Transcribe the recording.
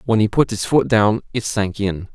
When he put his foot down, it sank in.